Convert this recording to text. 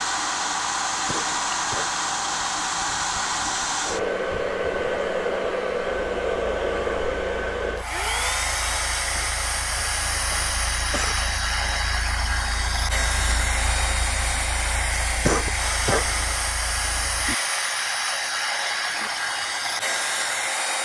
(no speech)